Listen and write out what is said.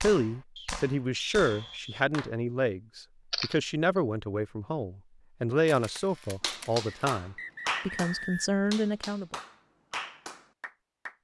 Tilly said he was sure she hadn't any legs because she never went away from home and lay on a sofa all the time. Becomes concerned and accountable.